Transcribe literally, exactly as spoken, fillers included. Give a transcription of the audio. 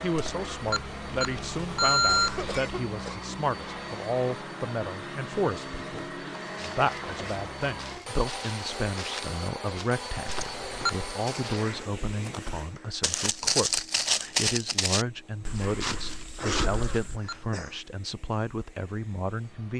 He was so smart that he soon found out that he was the smartest of all the meadow and forest people. That was a bad thing. Built in the Spanish style of a rectangle, with all the doors opening upon a central court. It is large and commodious, was elegantly furnished and supplied with every modern convenience.